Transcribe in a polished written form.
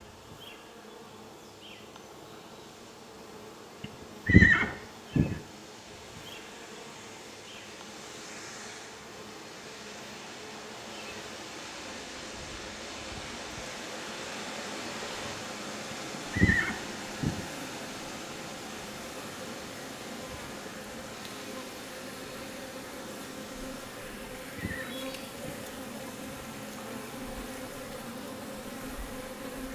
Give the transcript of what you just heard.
(no speech)